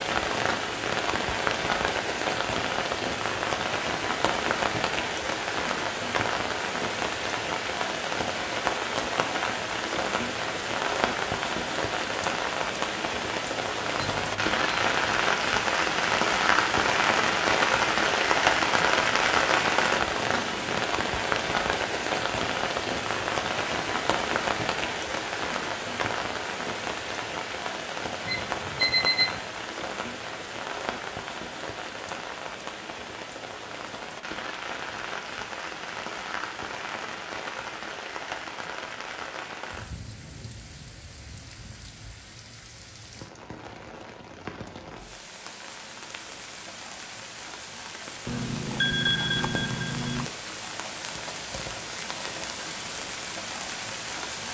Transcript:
(no speech)